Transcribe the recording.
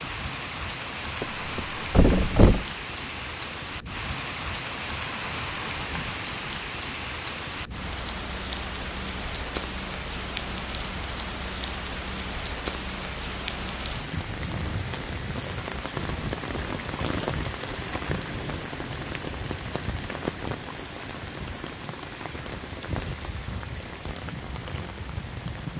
(no speech)